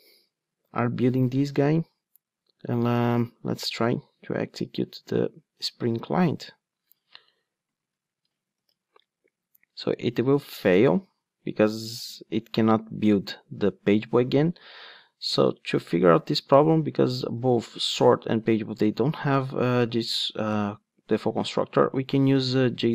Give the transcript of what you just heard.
are building this guy. And let's try to execute the Spring client. So it will fail because it cannot build the Pageable again. So to figure out this problem, because both Sort and Pageable, they don't have this default constructor, we can use JSON